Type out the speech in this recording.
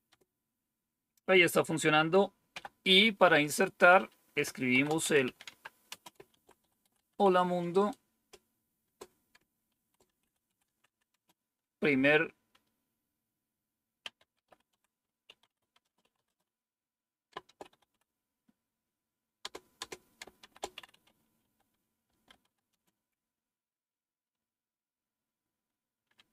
Ahí está funcionando. Y para insertar escribimos el hola mundo. Primer